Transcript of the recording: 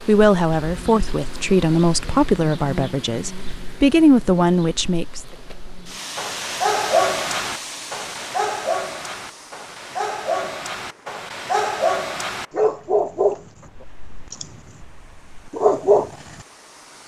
We will, however, forthwith treat on the most popular of our beverages, beginning with the one which makes